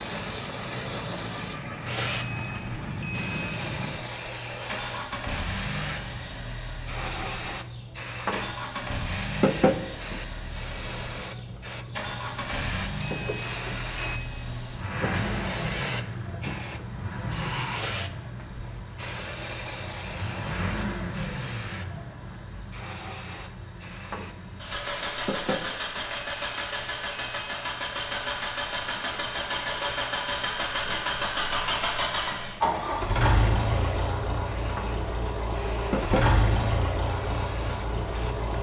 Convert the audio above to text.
(no speech)